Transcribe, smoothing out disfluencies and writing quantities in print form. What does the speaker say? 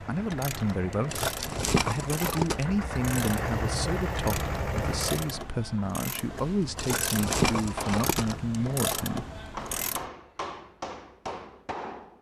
I never liked him very well. I'd rather do anything than have a sober-top of a serious personage who always takes me through for not making more of him.